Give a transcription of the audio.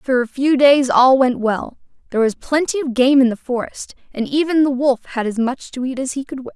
For a few days all went well. There was plenty of game in the forest, and even the wolf had as much to eat as he could